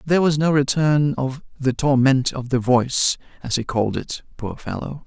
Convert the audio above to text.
There was no return of the torment of the voice, as he called it, poor fellow.